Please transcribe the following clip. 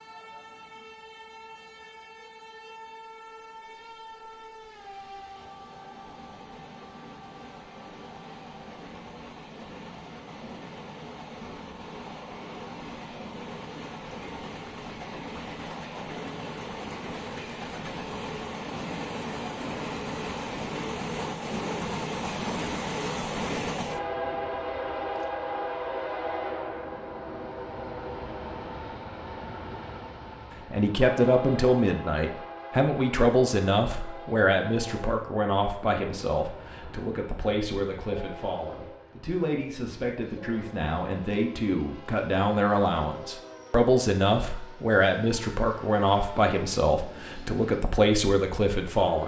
And he kept it up until midnight. Haven't we troubles enough? Whereat Mr. Parker went off by himself to look at the place where the cliff had fallen. The two ladies suspected the truth now, and they, too, cut down their allowance. Troubles enough? Whereat Mr. Parker went off by himself to look at the place where the cliff had fallen.